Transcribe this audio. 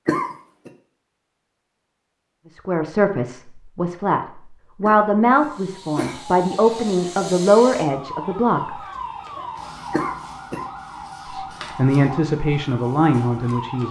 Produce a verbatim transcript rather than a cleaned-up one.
The square surface was flat, while the mouth was formed by the opening of the lower edge of the block. And the anticipation of the line on which he was